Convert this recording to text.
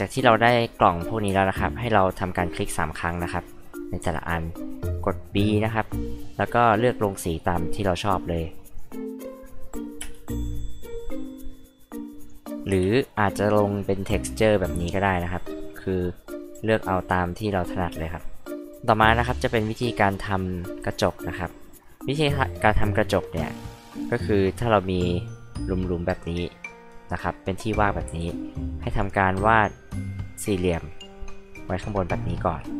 จากที่เราได้กล่องพวกนี้แล้วนะครับให้เราทำการคลิก3ครั้งนะครับในแต่ละอันกด B นะครับแล้วก็เลือกลงสีตามที่เราชอบเลยหรืออาจจะลงเป็น texture แบบนี้ก็ได้นะครับคือเลือกเอาตามที่เราถนัดเลยครับต่อมานะครับจะเป็นวิธีการทำกระจกนะครับวิธีการทำกระจกเนี่ยก็คือถ้าเรามีหลุมๆแบบนี้นะครับเป็นที่ว่างแบบนี้ให้ทำการวาดสี่เหลี่ยมไว้ข้างบนแบบนี้ก่อน